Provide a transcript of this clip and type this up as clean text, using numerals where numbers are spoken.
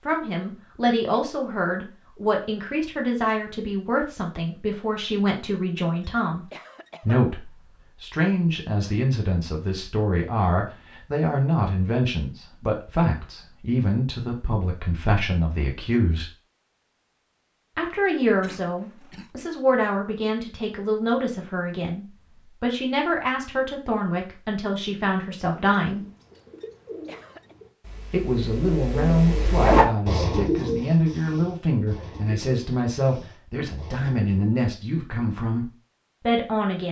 From him Letty also heard what increased her desire to be worth something before she went to rejoin Tom. Note: strange as the incidents of this story are, they are not inventions, but facts, even to the public confession of the accused. After a year or so, Mrs. Wardour began to take a little notice of her again, but she never asked her to Thornwick until she found herself dying. It was a little round flat about as thick as the end of your little finger, and I says to myself, there's a diamond in the nest you've come from. Bed on again.